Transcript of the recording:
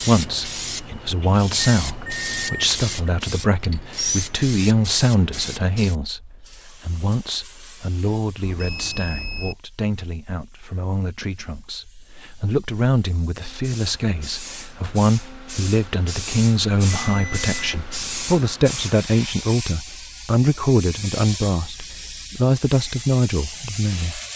Once it was a wild sow, which scuffled out of the bracken with 2 young sounders at her heels; and once a lordly red stag walked daintily out from among the tree trunks, and looked around him with the fearless gaze of one who lived under the king's own high protection. Upon the steps of that ancient altar, unrecorded and unbrassed, lies the dust of Nigel and of Mary.